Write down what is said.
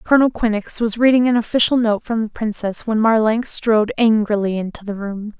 Colonel Quinnox was reading an official note from the princess when Marlanx strode angrily into the room.